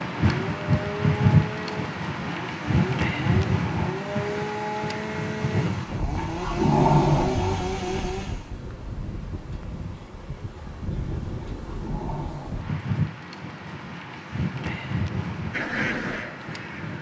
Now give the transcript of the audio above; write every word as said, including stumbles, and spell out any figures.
(no speech)